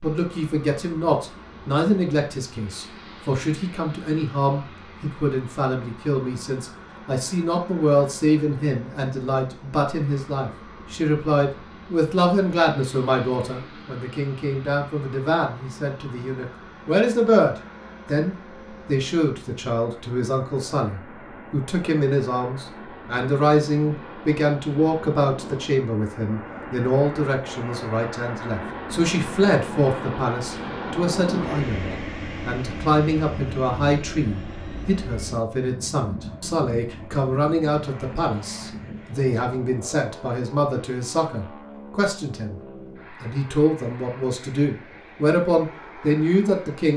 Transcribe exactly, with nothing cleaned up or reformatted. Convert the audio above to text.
But look ye forget him not, neither neglect his case. For should he come to any harm, he would infallibly kill me, since I see not the world save in him, and delight but in his life. She replied, With love and gladness, O my daughter. When the king came down from the divan, he said to the eunuch, Where is the bird? Then they showed the child to his uncle Salih, who took him in his arms, and arising began to walk about the chamber with him in all directions, right and left. So she fled forth the palace to a certain island, and climbing up into a high tree, hid herself in its summit. Salih come running out of the palace, they having been sent by his mother to his succour, questioned him, and he told them what was to do, whereupon they knew that the king